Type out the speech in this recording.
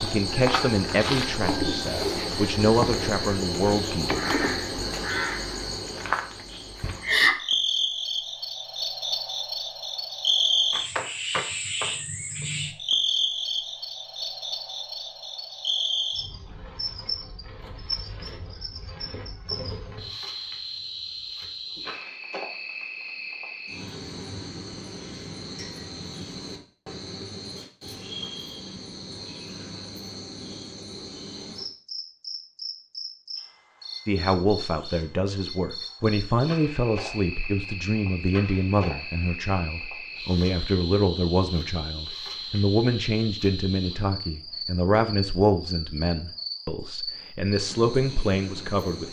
can catch them in every trap you set, which no other trapper in the world can do. See how Wolf out there does his work. When he finally fell asleep, it was to dream of the Indian mother and her child. Only after a little there was no child, and the woman changed into Minitaki, and the ravenous wolves into men. And this sloping plain was covered with